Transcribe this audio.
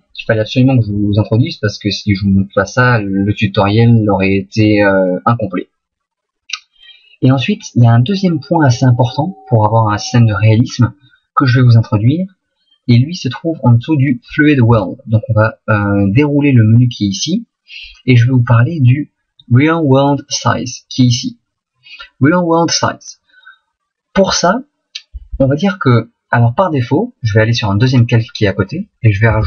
qu'il fallait absolument que je vous introduise, parce que si je vous montre pas ça, le tutoriel aurait été incomplet. Et ensuite, il y a un deuxième point assez important pour avoir un système de réalisme que je vais vous introduire, et lui se trouve en dessous du Fluid World. Donc on va dérouler le menu qui est ici, et je vais vous parler du Real World Size qui est ici. Real World Size. Pour ça, on va dire que, alors par défaut, je vais aller sur un deuxième calque qui est à côté, et je vais rajouter